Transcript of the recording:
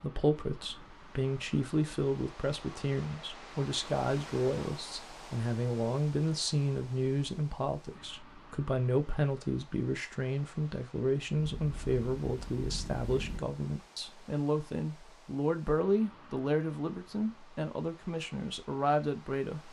the pulpits being chiefly filled with Presbyterians or disguised Royalists, and having long been the scene of news and politics, could by no penalties be restrained from declarations unfavorable to the established governments. In Lothian, Lord Burleigh, the Laird of Liberton, and other commissioners arrived at Breda,